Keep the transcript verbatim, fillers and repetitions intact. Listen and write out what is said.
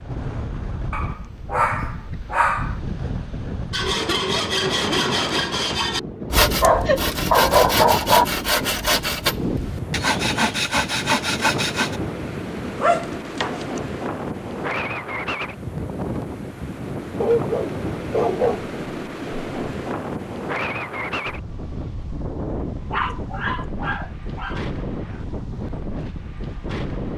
(no speech)